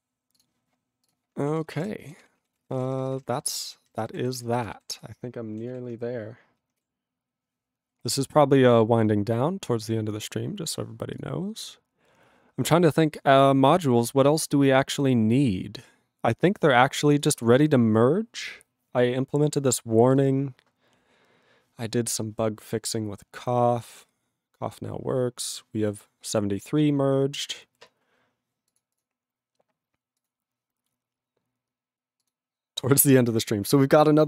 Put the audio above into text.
Okay. That is that. I think I'm nearly there. This is probably winding down towards the end of the stream, just so everybody knows. I'm trying to think, modules, what else do we actually need? I think they're actually just ready to merge. I implemented this warning. I did some bug fixing with Cough. Cough now works. We have 73 merged. Towards the end of the stream. So we've got another